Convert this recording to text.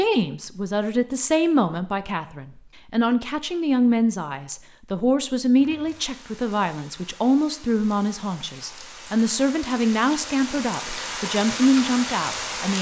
"James!" was uttered at the same moment by Catherine; and on catching the young men's eyes, the horse was immediately checked with a violence which almost threw him on his haunches, and the servant having now scampered up, the gentlemen jumped out, and the